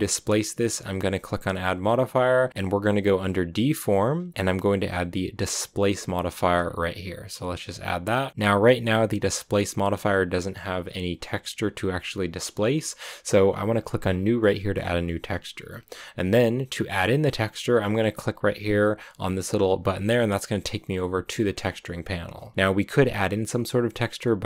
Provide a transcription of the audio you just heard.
displace this, I'm going to click on add modifier, and we're going to go under deform, and I'm going to add the displace modifier right here. So let's just add that. Now, right now, the displace modifier doesn't have any texture to actually displace. So I want to click on new right here to add a new texture. And then to add in the texture, I'm going to click right here on this little button there, and that's going to take me over to the texturing panel. Now we could add in some sort of texture, but